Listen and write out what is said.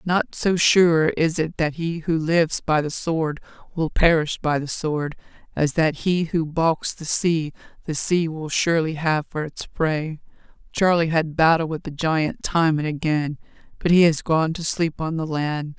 Not so sure is it that he who lives by the sword will perish by the sword, as that he who balks the sea will surely have for its prey. Charlie had battle with the giant time and again, but he has gone to sleep on the land.